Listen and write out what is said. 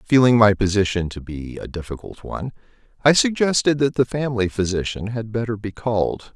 Feeling my position to be a difficult one, I suggested that the family physician had better be called.